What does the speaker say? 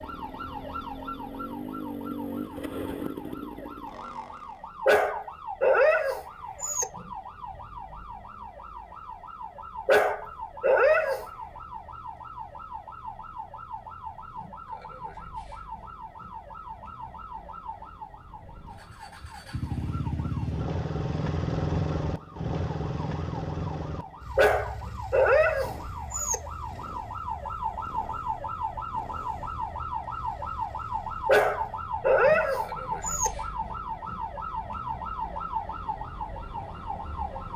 (no speech)